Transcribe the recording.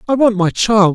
I want my child